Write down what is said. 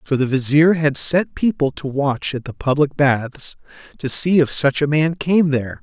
For the vizier had set people to watch at the public baths, to see if such a man came there,